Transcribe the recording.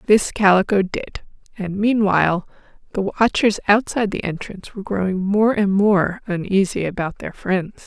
This Calico did, and meanwhile, the watchers outside the entrance were growing more and more uneasy about their friends.